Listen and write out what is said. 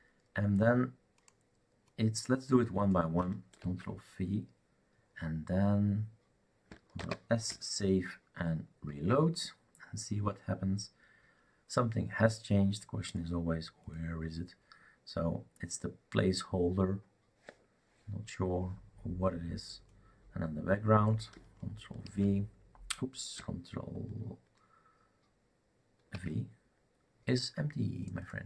And then let's do it one by one. Ctrl-V, and then Ctrl-S, save and reload, and see what happens. Something has changed. The question is always, where is it? So it's the placeholder, not sure what it is. And then the background, Ctrl-V, oops, Ctrl-V is empty, my friend.